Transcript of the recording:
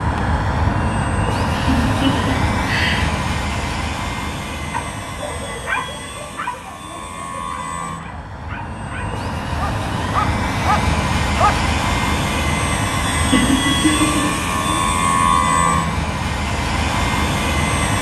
(no speech)